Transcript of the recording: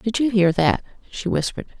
"Did you hear that?" she whispered.